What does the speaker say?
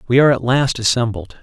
We are at last assembled.